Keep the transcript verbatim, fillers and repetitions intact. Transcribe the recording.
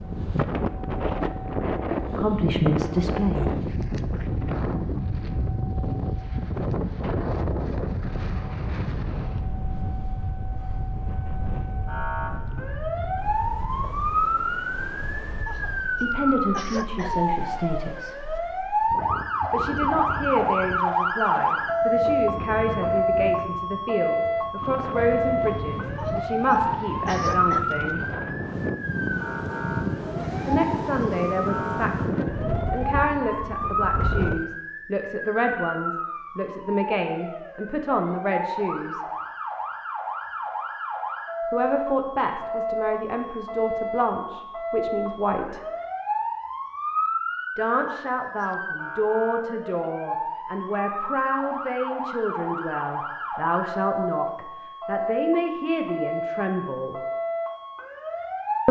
Accomplishments displayed. Dependent on future social status. But she did not hear the angel's reply, for the shoes carried her through the gate into the field, across roads and bridges, that she must keep ever dancing. The next Sunday there was the sacrament, and Karen looked at the black shoes, looked at the red ones, looked at them again, and put on the red shoes. Whoever thought best was to marry the Emperor's daughter Blanche, which means white. Dance shalt thou from door to door, and where proud vain children dwell, thou shalt knock, that they may hear thee and tremble.